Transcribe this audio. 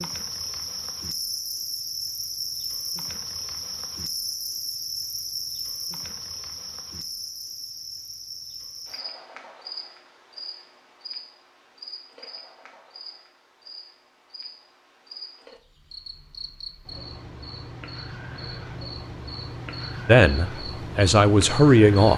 Then, as I was hurrying off,